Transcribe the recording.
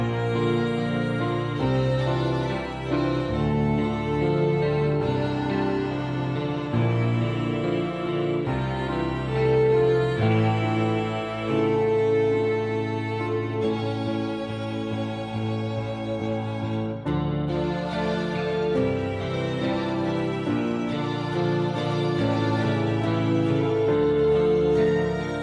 (no speech)